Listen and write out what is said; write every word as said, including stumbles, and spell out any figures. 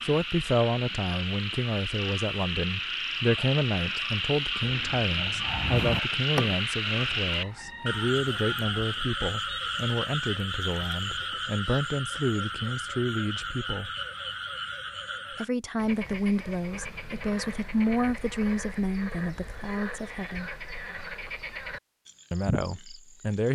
So it befell on a time when King Arthur was at London, there came a knight, and told King tidings, how that the King Rience of North Wales had reared a great number of people, and were entered into the land, and burnt and slew the king's true liege people. Every time that the wind blows, it bears with it more of the dreams of men than of the clouds of heaven. A meadow, and there